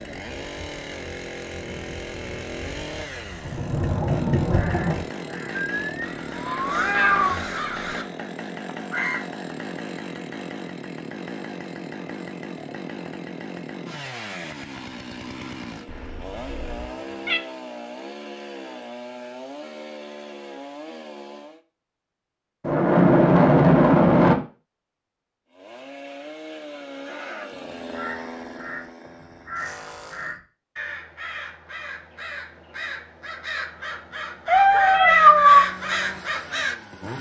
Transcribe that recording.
(no speech)